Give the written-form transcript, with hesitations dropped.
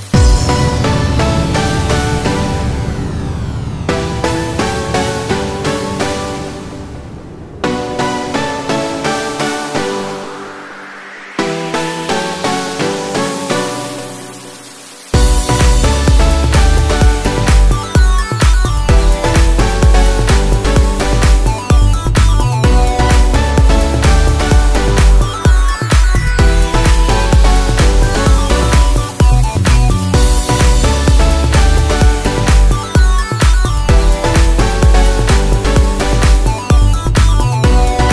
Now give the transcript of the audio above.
(no speech)